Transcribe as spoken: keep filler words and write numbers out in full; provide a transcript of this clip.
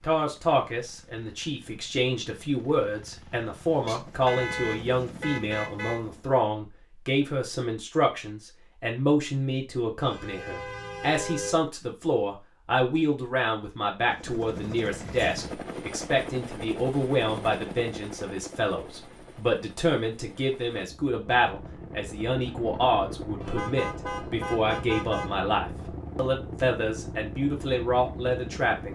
Tarkus and the chief exchanged a few words, and the former, calling to a young female among the throng, gave her some instructions and motioned me to accompany her. As he sunk to the floor, I wheeled around with my back toward the nearest desk, expecting to be overwhelmed by the vengeance of his fellows, but determined to give them as good a battle as the unequal odds would permit before I gave up my life. Feathers and beautifully wrought leather trappings